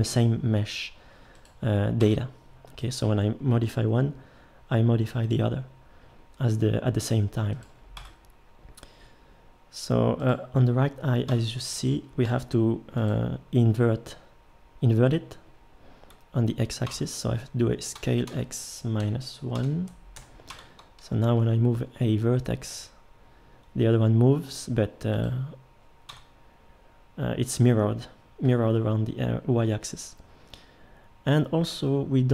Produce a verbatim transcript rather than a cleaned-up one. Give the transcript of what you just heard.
the same mesh uh, data. Okay, so when I modify one, I modify the other as the at the same time. So uh, on the right eye, as you see, we have to uh, invert invert it on the x-axis. So I have to do a scale x minus one. So now when I move a vertex, the other one moves, but uh, uh, it's mirrored mirrored around the uh, y-axis. And also we don't